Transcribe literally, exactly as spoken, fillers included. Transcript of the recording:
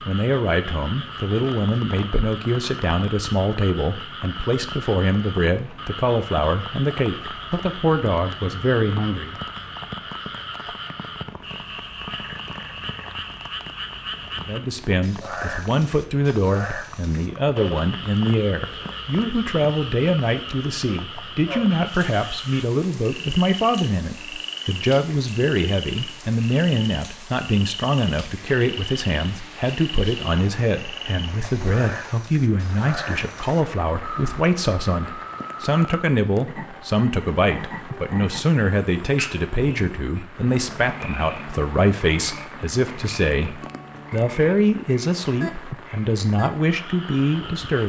When they arrived home, the little woman made Pinocchio sit down at a small table, and placed before him the bread, the cauliflower, and the cake. But the poor dog was very hungry. He had to spin with one foot through the door and the other one in the air. "You who travel day and night through the sea, did you not perhaps meet a little boat with my father in it?" The jug was very heavy, and the Marionette, not being strong enough to carry it with his hands, had to put it on his head. "And with the bread I'll give you a nice dish of cauliflower with white sauce on it." Some took a nibble, some took a bite, but no sooner had they tasted a page or two than they spat them out with a wry face, as if to say, "The fairy is asleep and does not wish to be disturbed."